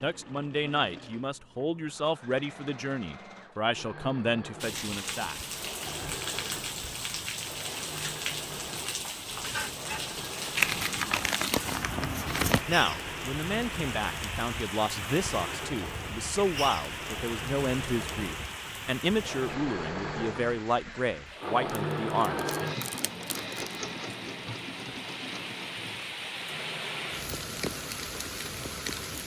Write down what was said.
Next Monday night, you must hold yourself ready for the journey, for I shall come then to fetch you in a sack. Now, when the man came back and found he had lost this ox too, he was so wild that there was no end to his grief. An immature Ullerin would be a very light gray, white under the arms.